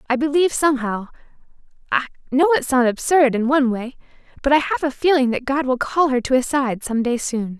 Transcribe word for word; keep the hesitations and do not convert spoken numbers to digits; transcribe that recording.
I believe somehow. I know it sounds absurd in one way, but I have a feeling that God will call her to his side someday soon.